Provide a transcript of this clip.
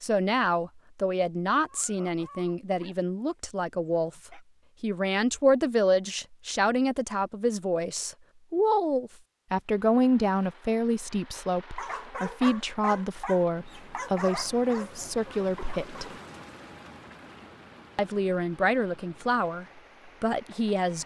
So now, though he had not seen anything that even looked like a wolf, he ran toward the village, shouting at the top of his voice, "Wolf!" After going down a fairly steep slope, our feet trod the floor of a sort of circular pit. Livelier and brighter-looking flower, but he has